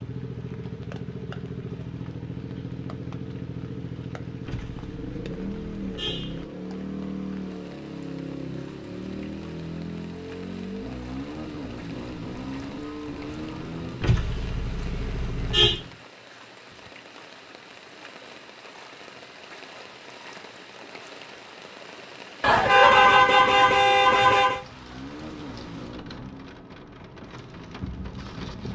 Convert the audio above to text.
(no speech)